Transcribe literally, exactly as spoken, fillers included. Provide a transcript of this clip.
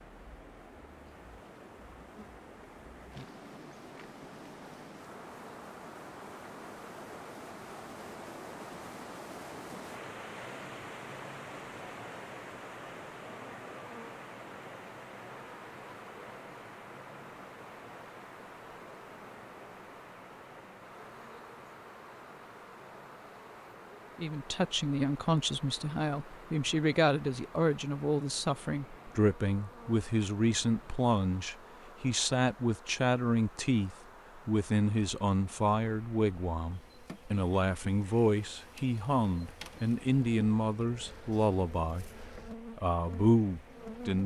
Even touching the unconscious Mister Hale, whom she regarded as the origin of all this suffering. Dripping with his recent plunge, he sat with chattering teeth within his unfired wigwam. In a laughing voice, he hummed an Indian mother's lullaby. Ah, boo, didn't